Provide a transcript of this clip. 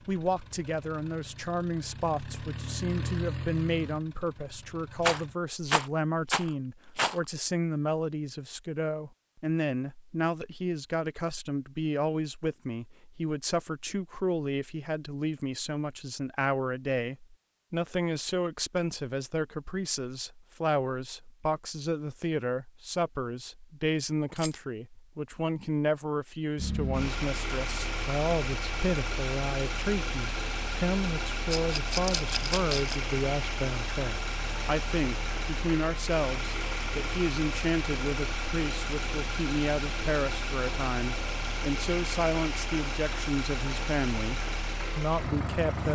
We walked together in those charming spots which seemed to have been made on purpose to recall the verses of Lamartine or to sing the melodies of Scudo. And then, now that he has got accustomed to be always with me, he would suffer too cruelly if he had to leave me so much as an hour a day. Nothing is so expensive as their caprices, flowers, boxes at the theatre, suppers, days in the country, which one can never refuse to one's mistress. For all that's pitiful, I entreat you, come and explore the farthest verge of the ice-bound track. I think, between ourselves, that he is enchanted with a caprice which will keep me out of Paris for a time, and so silence the objections of his family. Not be kept